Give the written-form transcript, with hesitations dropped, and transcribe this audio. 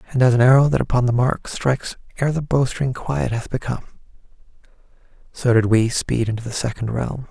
and as an arrow that upon the mark strikes ere the bowstring quiet hath become, so did we speed into the second realm.